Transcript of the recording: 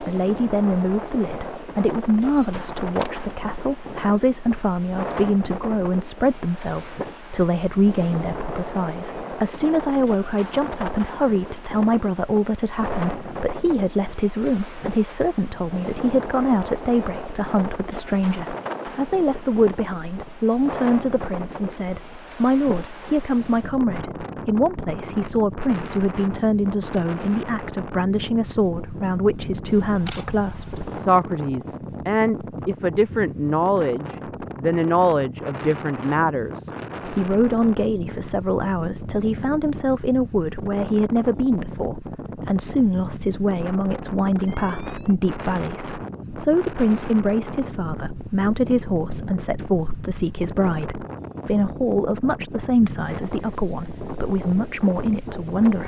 The lady then removed the lid, and it was marvellous to watch the castle, houses and farmyards begin to grow and spread themselves till they had regained their proper size. As soon as I awoke I jumped up and hurried to tell my brother all that had happened, but he had left his room, and his servant told me that he had gone out at daybreak to hunt with the stranger. As they left the wood behind, Long turned to the prince and said, "My lord, here comes my comrade." In one place he saw a prince who had been turned into stone in the act of brandishing a sword round which his 2 hands were clasped. Socrates, and if a different knowledge, then a knowledge of different matters. He rode on gaily for several hours till he found himself in a wood where he had never been before, and soon lost his way among its winding paths and deep valleys. So the prince embraced his father, mounted his horse, and set forth to seek his bride, in a hall of much the same size as the upper one, but with much more in it to wonder